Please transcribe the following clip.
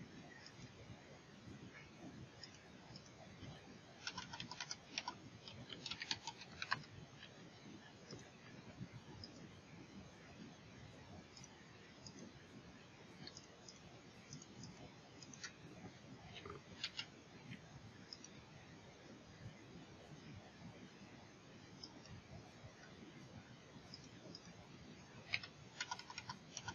(no speech)